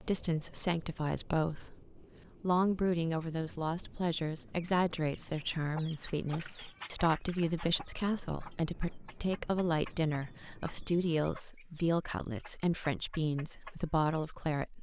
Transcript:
Distance sanctifies both. Long brooding over those lost pleasures exaggerates their charm and sweetness. Stop to view the bishop's castle and to partake of a light dinner of stewed eels, veal cutlets, and French beans with a bottle of claret.